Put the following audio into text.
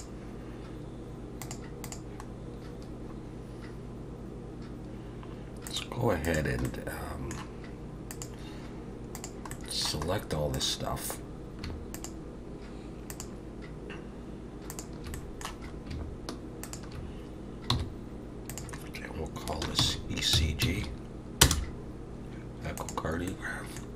Let's go ahead and select all this stuff. Okay, we'll call this ECG, echocardiograph.